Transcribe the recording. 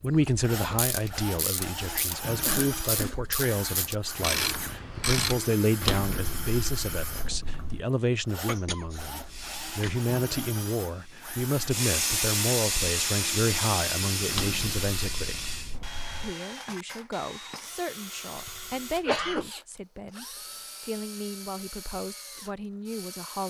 When we consider the high ideal of the Egyptians as proved by their portrayals of a just life, the principles they laid down as the basis of ethics, the elevation of women among them, their humanity in war, we must admit that their moral place ranks very high among the nations of antiquity. Here you shall go, certain shot, and Betty too, said Ben, feeling mean while he proposed what he knew was a hollow